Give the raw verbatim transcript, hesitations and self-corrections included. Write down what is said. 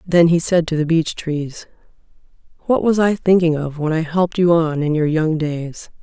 Then he said to the beech trees, "What was I thinking of when I helped you on in your young days?